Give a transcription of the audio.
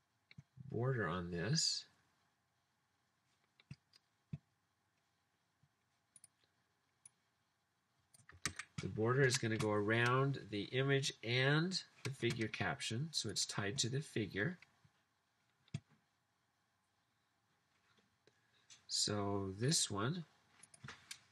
border on this. The border is going to go around the image and the figure caption, so it's tied to the figure. So this one